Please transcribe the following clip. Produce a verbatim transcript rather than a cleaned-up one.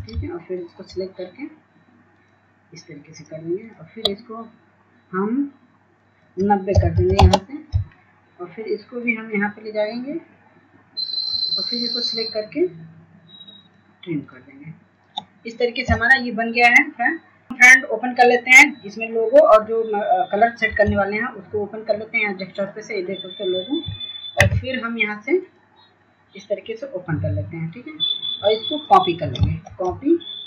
ठीक है। और फिर इसको सिलेक्ट करके इस तरीके से कर लेंगे और फिर इसको हम नब्बे कर देंगे यहाँ से और फिर इसको भी हम यहाँ पे ले जाएंगे और फिर इसको सिलेक्ट करके ट्रिम कर देंगे। इस तरीके से हमारा ये बन गया है फ्रेंड। फ्रेंड ओपन कर लेते हैं, इसमें लोगो और जो कलर सेट करने वाले हैं उसको ओपन कर लेते हैं टेक्सचर पे से, देख सकते हैं लोगो। और फिर हम यहाँ से इस तरीके से ओपन कर लेते हैं, ठीक है। और इसको कॉपी कर लेंगे, कॉपी